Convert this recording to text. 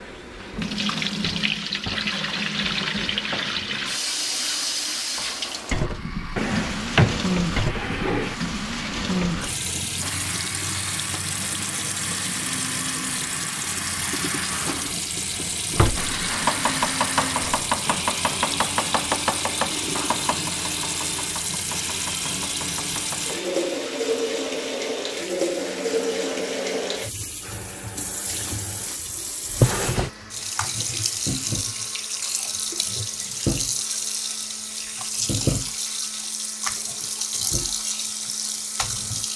(no speech)